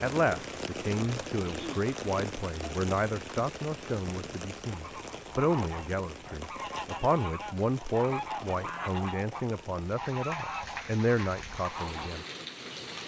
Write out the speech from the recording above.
At last they came to a great wide plain, where neither stock nor stone was to be seen, but only a gallows tree, upon which one poor wight hung dancing upon nothing at all, and there night caught them again.